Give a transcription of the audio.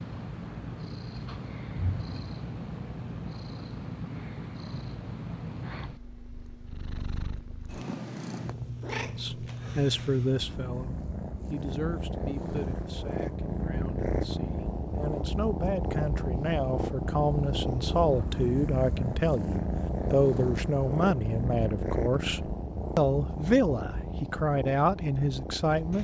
As for this fellow, he deserves to be put in a sack and drowned in the sea. And it's no bad country now for calmness and solitude, I can tell you, though there's no money in that, of course. Well, Villa, he cried out in his excitement.